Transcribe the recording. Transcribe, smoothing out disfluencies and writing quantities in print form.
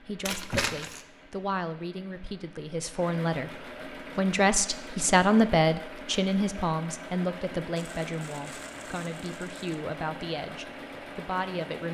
He dressed quickly, the while reading repeatedly his foreign letter. When dressed, he sat on the bed, chin in his palms, and looked at the blank bedroom wall, gone a deeper hue about the edge. The body of it